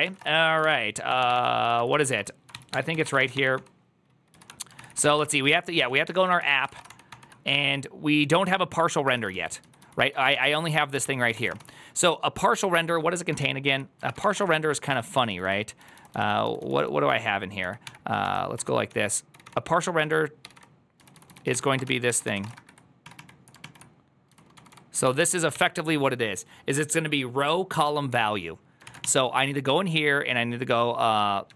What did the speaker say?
All right. What is it? I think it's right here. So let's see. We have to go in our app, and we don't have a partial render yet, right? I only have this thing right here. So a partial render, what does it contain again? A partial render is kind of funny, right? What do I have in here? Let's go like this. A partial render is going to be this thing. So this is effectively what it is it's going to be row column value. So I need to go in here, and I need to go